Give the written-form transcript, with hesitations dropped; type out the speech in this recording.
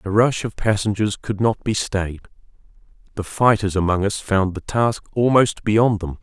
The rush of passengers could not be stayed. The fighters among us found the task almost beyond them.